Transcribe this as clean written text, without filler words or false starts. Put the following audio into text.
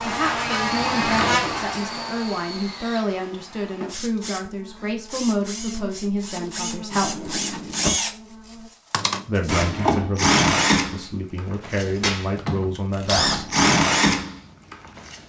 Perhaps there was no one present except Mr. Irwine who thoroughly understood and approved Arthur's graceful mode of proposing his grandfather's health. Their blankets and provisions for sleeping were carried in light rolls on their backs.